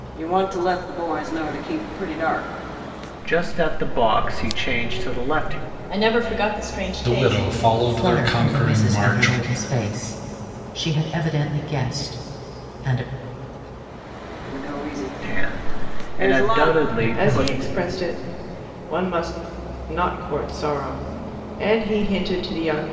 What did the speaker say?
You want to let the boys know to keep it pretty dark. Just at the box, he changed to the left. I never forgot the strange taste. The widow followed their conquering march. His face. She had evidently guessed, and undoubtedly, as he expressed it, one must not court sorrow, and he hinted to the young